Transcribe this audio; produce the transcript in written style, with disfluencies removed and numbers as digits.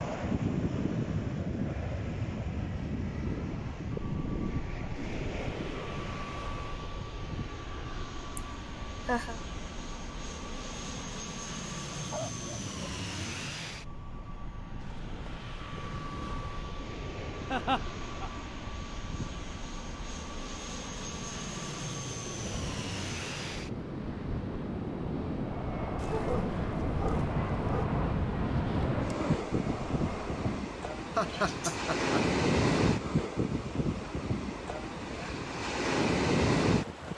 Haha.